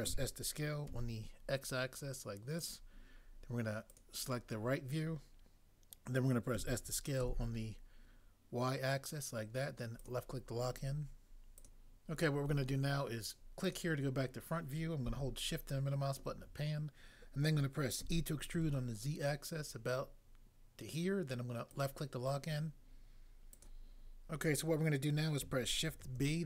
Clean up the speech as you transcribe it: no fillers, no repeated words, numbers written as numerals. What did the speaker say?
Press S to scale on the x-axis like this. Then we're going to select the right view. And then we're going to press S to scale on the y-axis like that. Then left click to lock in. Okay, what we're going to do now is click here to go back to front view. I'm going to hold Shift and the middle mouse button to pan. And then I'm going to press E to extrude on the Z-axis about to here. Then I'm going to left click to lock in. Okay, so what we're going to do now is press Shift B.